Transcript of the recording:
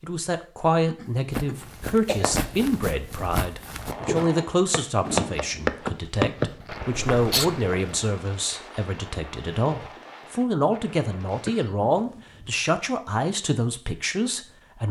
It was that quiet, negative, courteous, inbred pride which only the closest observation could detect, which no ordinary observers ever detected at all. Full and altogether naughty and wrong to shut your eyes to those pictures